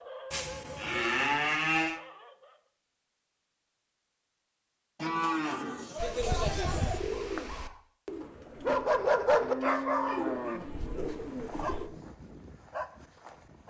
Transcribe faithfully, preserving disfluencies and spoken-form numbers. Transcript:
(no speech)